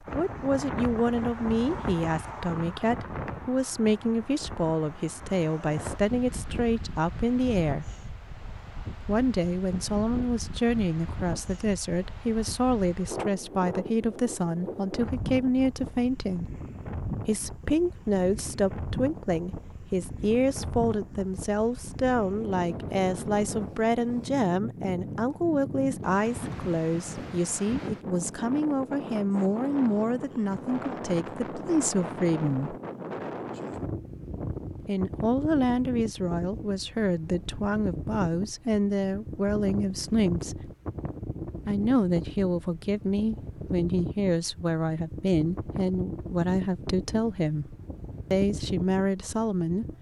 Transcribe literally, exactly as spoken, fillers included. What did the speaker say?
"What was it you wanted of me?" he asked Tommy Cat, who was making a fishbowl of his tail by standing it straight up in the air. One day, when Solomon was journeying across the desert, he was sorely distressed by the heat of the sun until he came near to fainting. His pink nose stopped twinkling, his ears folded themselves down like a slice of bread and jam, and Uncle Wiggily's eyes closed. You see, it was coming over him more and more that nothing could take the place of freedom. In all the land of Israel was heard the twang of bows and the whirling of slings. I know that he will forgive me when he hears where I have been and what I have to tell him. The day she married Solomon,